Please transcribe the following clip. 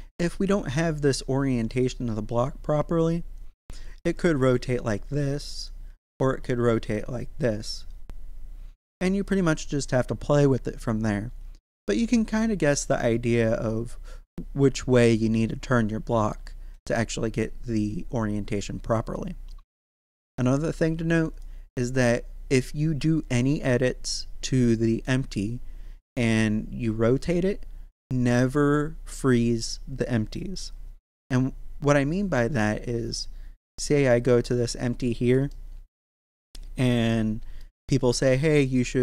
If we don't have this orientation of the block properly, it could rotate like this, or it could rotate like this. And you pretty much just have to play with it from there. But you can kind of guess the idea of which way you need to turn your block to actually get the orientation properly. Another thing to note is that if you do any edits to the empty and you rotate it, never freeze the empties. And what I mean by that is, say I go to this empty here and people say, hey, you should